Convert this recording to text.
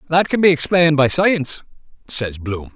That can be explained by science, says Bloom.